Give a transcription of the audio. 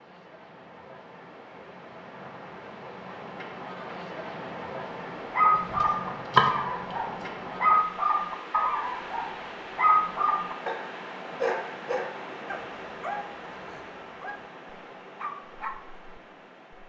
(no speech)